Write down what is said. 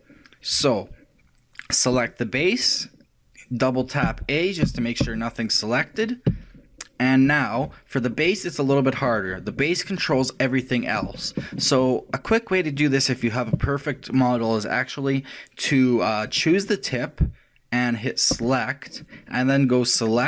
So select the base, double tap A just to make sure nothing's selected. And now, for the base, it's a little bit harder. The base controls everything else. So a quick way to do this if you have a perfect model is actually to choose the tip and hit select, and then go select